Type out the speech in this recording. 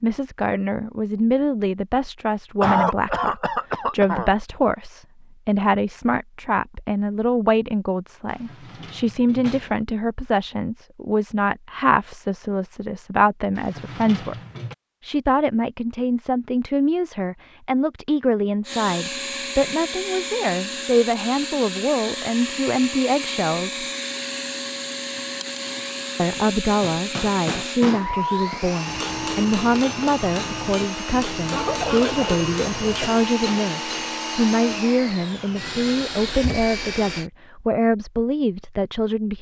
Mrs. Gardner was admittedly the best dressed woman in Black Hawk, drove the best horse, and had a smart trap and a little white and gold sleigh. She seemed indifferent to her possessions, was not half so solicitous about them as her friends were. She thought it might contain something to amuse her, and looked eagerly inside, but nothing was there save a handful of wool and 2 empty eggshells. Abdallah died soon after he was born, and Muhammad's mother, according to custom, gave the baby into the charge of a nurse, who might rear him in the free, open air of the desert, where Arabs believed that children